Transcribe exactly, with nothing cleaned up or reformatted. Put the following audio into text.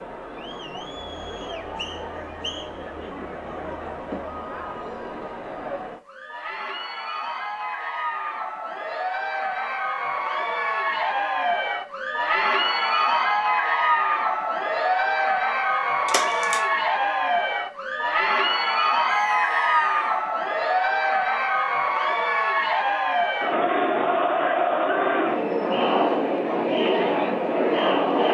(no speech)